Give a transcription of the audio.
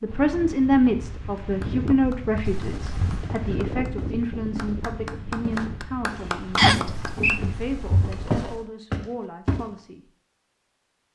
The presence in their midst of the Huguenot refugees had the effect of influencing public opinion powerfully in favor of their stepholders' warlike policy.